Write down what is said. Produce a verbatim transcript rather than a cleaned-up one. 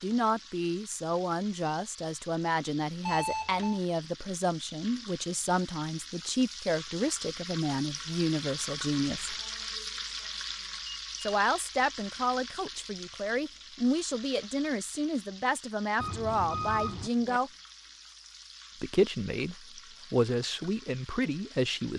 Do not be so unjust as to imagine that he has any of the presumption which is sometimes the chief characteristic of a man of universal genius. So I'll step and call a coach for you, Clary, and we shall be at dinner as soon as the best of 'em after all. By jingo. The kitchen maid was as sweet and pretty as she was